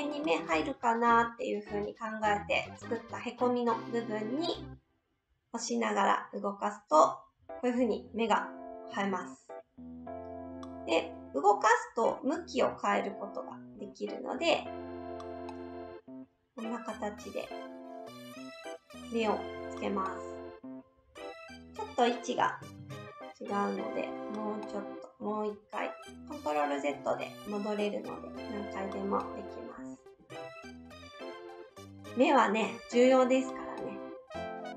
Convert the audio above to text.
2目入るかなっていう風に考えて作ったへこみの部分に押しながら動かすと、こういう風に目が生えます。で、動かすと向きを変えることができるので、こんな形で目をつけます。ちょっと位置が違うので、もう一回、コントロール Z で戻れるので、何回でもできます。目はね、重要ですからね。